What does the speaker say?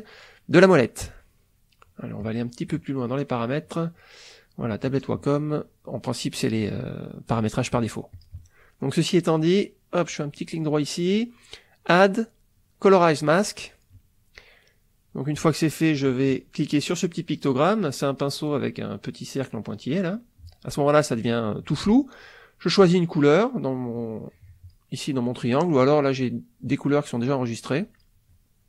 de la molette. Allez, on va aller un petit peu plus loin dans les paramètres. Voilà, tablette Wacom, en principe c'est les paramétrages par défaut. Donc ceci étant dit, hop, je fais un petit clic droit ici, Add, Colorize Mask. Donc une fois que c'est fait, je vais cliquer sur ce petit pictogramme, c'est un pinceau avec un petit cercle en pointillé là. À ce moment-là, ça devient tout flou. Je choisis une couleur ici dans mon triangle, ou alors là j'ai des couleurs qui sont déjà enregistrées.